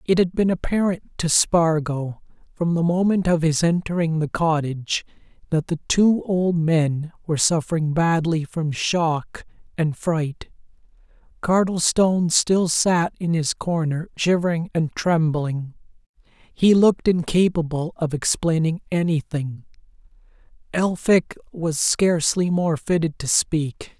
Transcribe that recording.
It had been apparent to Spargo, from the moment of his entering the cottage, that the two old men were suffering badly from shock and fright. Cardlestone still sat in his corner, shivering and trembling. He looked incapable of explaining anything. Elphick was scarcely more fitted to speak.